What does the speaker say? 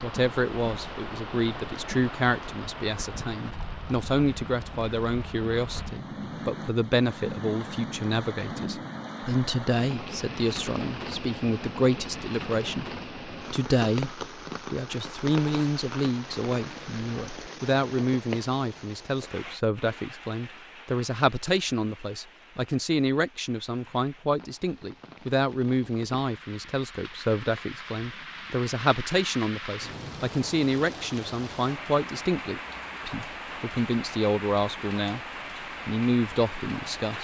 Whatever it was agreed that its true character must be ascertained, not only to gratify their own curiosity, but for the benefit of all future navigators. "Then to-day," said the astronomer, speaking with the greatest deliberation, "to-day we are just 3 millions of leagues away from Europe." Without removing his eye from his telescope, Servadac exclaimed, "There is a habitation on the place. I can see an erection of some kind quite distinctly." Without removing his eye from his telescope, Servadac exclaimed, "There is a habitation on the place. I can see an erection of some kind quite distinctly." "You're convinced the old rascal now," and he moved off in disgust.